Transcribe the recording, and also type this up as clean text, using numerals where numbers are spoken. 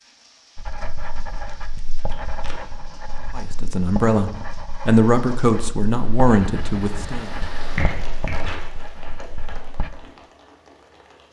Placed as an umbrella, and the rubber coats were not warranted to withstand.